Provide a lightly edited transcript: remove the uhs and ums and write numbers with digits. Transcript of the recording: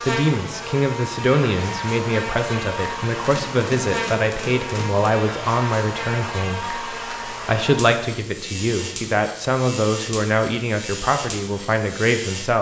Demas, king of the Sidonians, made me a present of it in the course of a visit that I paid him while I was on my return home. I should like to give it to you, that some of those who are now eating of your property will find a grave themselves.